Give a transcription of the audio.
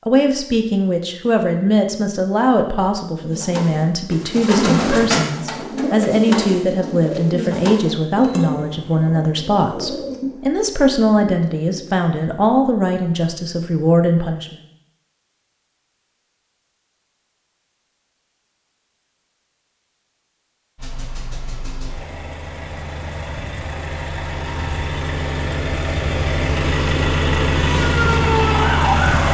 A way of speaking which, whoever admits, must allow it possible for the same man to be two distinct persons, as any two that have lived in different ages without the knowledge of one another's thoughts. In this personal identity is founded all the right and justice of reward and punishment.